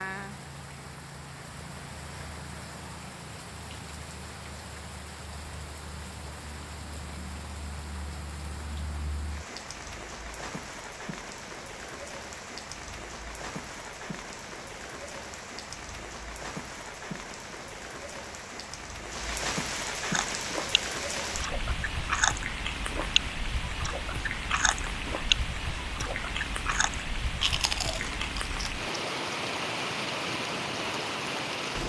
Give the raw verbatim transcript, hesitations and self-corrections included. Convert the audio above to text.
(no speech)